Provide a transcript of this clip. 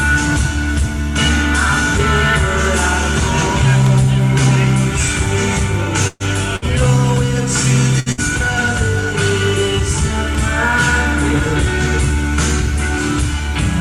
(no speech)